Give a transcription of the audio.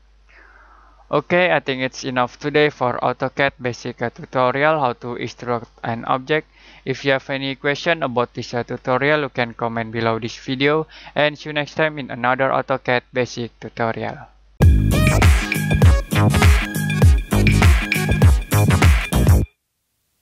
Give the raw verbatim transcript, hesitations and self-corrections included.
Okay, I think it's enough today for AutoCAD basic tutorial how to extrude an object. If you have any question about this uh, tutorial, you can comment below this video, and see you next time in another AutoCAD basic tutorial.